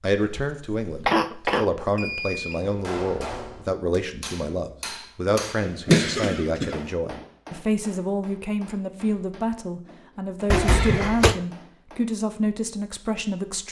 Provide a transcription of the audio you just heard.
I had returned to England to fill a prominent place in my own little world, without relations whom I loved, without friends whose society I could enjoy. The faces of all who came from the field of battle, and of those who stood around him, Kutuzov noticed an expression of extreme